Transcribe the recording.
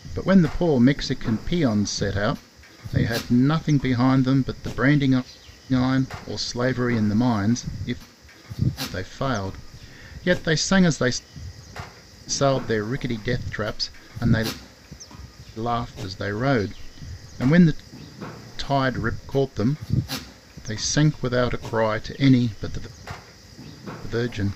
But when the poor Mexican peons set out, they had nothing behind them but the branding iron or slavery in the mines if they failed. Yet they sang as they sailed their rickety death traps, and they laughed as they rode. And when the tide rip caught them, they sank without a cry to any but the Virgin.